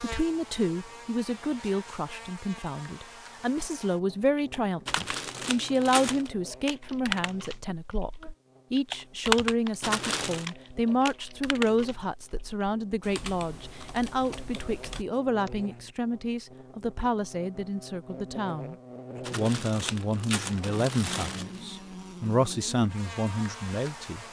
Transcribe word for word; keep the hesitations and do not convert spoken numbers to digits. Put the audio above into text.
Between the two, he was a good deal crushed and confounded, and Missus Lowe was very triumphant when she allowed him to escape from her hands at ten o'clock. Each shouldering a sack of corn, they marched through the rows of huts that surrounded the great lodge, and out betwixt the overlapping extremities of the palisade that encircled the town. one thousand one hundred eleven fathoms, and Rossi Sound was one hundred eighty.